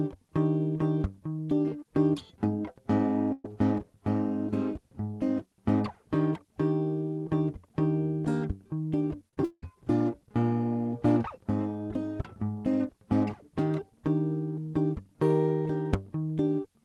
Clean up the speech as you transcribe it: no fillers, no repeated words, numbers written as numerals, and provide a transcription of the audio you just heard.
(no speech)